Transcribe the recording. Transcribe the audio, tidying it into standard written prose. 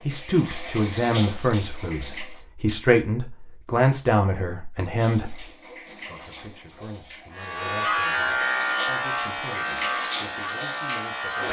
He stooped to examine the furnace flues. He straightened, glanced down at her, and hemmed,